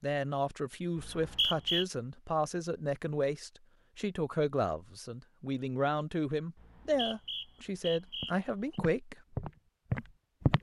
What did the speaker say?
Then, after a few swift touches and passes at neck and waist, she took her gloves, and, wheeling round to him, "There," she said, "I have been quick."